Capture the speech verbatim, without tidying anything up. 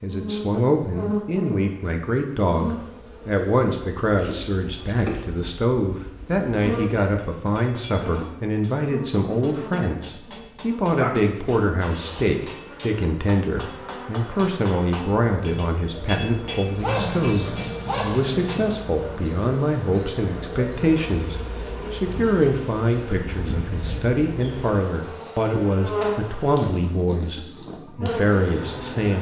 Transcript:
As it swung open, in leaped my great dog. At once the crowd surged back to the stove. That night he got up a fine supper, and invited some old friends. He bought a big porterhouse steak, thick and tender, and personally broiled it on his patent Polish stove. It was successful beyond my hopes and expectations, securing fine pictures of his study and parlor. Thought it was the Twombly Boys, Nefarious Sam.